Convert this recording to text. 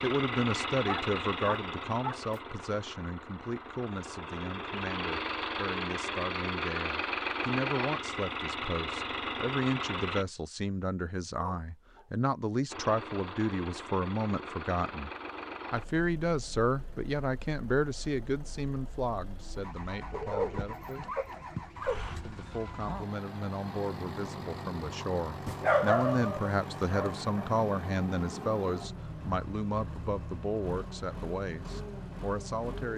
It would have been a study to have regarded the calm self-possession and complete coolness of the young commander during this startling gale. He never once left his post. Every inch of the vessel seemed under his eye, and not the least trifle of duty was for a moment forgotten. "I fear he does, sir, but yet I can't bear to see a good seaman flogged," said the mate apologetically. The full complement of men on board were visible from the shore. Now and then perhaps the head of some taller hand than his fellows might loom up above the bulwarks at the waist, or a solitary